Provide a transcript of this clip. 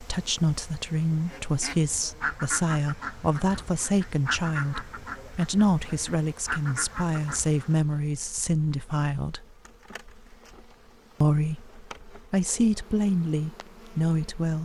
Touch not that ring, 'twas his, the sire of that forsaken child, and naught his relics can inspire save memories sin defiled. Glory, I see it plainly, know it well.